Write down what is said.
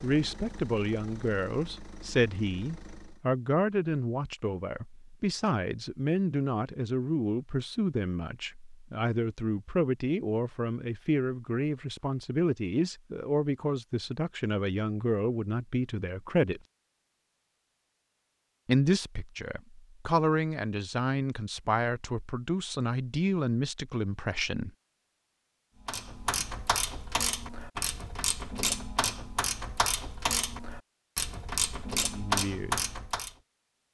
"Respectable young girls," said he, "are guarded and watched over. Besides, men do not, as a rule, pursue them much, either through probity or from a fear of grave responsibilities, or because the seduction of a young girl would not be to their credit." In this picture, coloring and design conspire to produce an ideal and mystical impression. Weird.